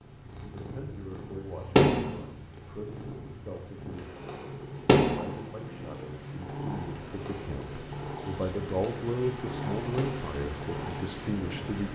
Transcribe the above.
By the dull glow of the smouldering fire, what we distinguish to the